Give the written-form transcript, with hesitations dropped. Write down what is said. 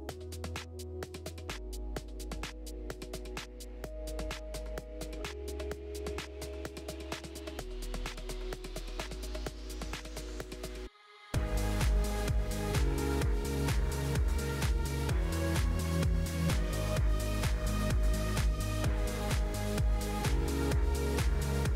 (no speech)